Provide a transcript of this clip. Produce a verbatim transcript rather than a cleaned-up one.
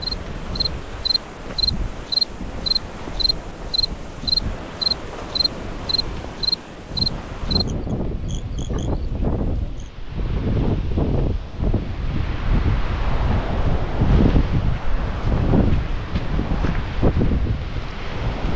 (no speech)